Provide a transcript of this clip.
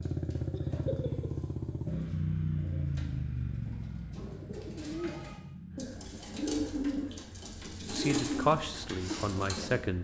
Proceeded cautiously on my second